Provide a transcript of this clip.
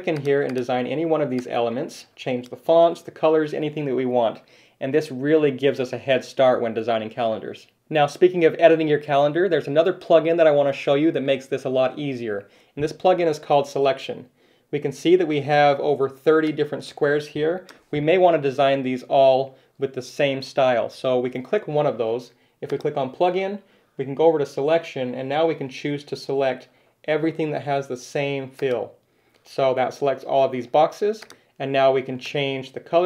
In here and design any one of these elements, change the fonts, the colors, anything that we want. And this really gives us a head start when designing calendars. Now, speaking of editing your calendar, there's another plugin that I want to show you that makes this a lot easier. And this plugin is called Selection. We can see that we have over 30 different squares here. We may want to design these all with the same style. So we can click one of those. If we click on Plugin, we can go over to Selection, and now we can choose to select everything that has the same fill. So that selects all of these boxes, and now we can change the color